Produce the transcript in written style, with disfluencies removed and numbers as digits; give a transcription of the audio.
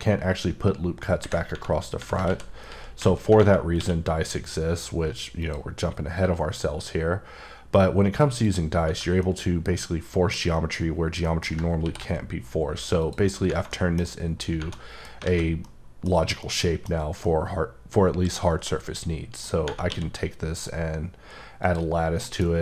can't actually put loop cuts back across the front. So for that reason, dice exists, which, you know, we're jumping ahead of ourselves here. But when it comes to using dice, you're able to basically force geometry where geometry normally can't be forced. So basically I've turned this into a logical shape now for at least hard surface needs. So I can take this and add a lattice to it.